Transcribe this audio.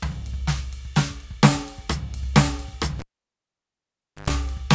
(no speech)